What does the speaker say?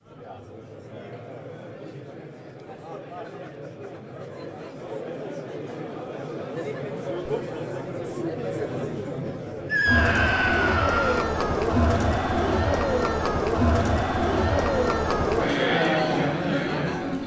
(no speech)